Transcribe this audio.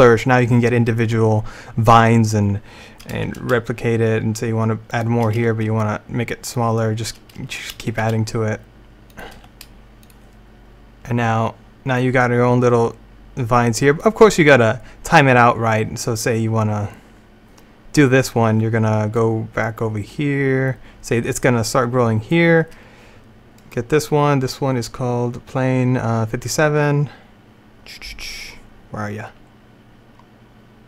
flourish. Now you can get individual vines and replicate it, and say you want to add more here, but you want to make it smaller. Just keep adding to it. And now you got your own little vines here. Of course, you gotta time it out right. So say you want to do this one, you're gonna go back over here, say it's gonna start growing here, get this one is called Plane 57. Where are ya?